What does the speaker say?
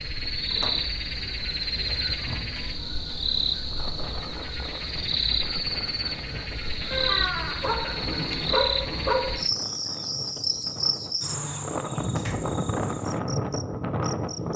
(no speech)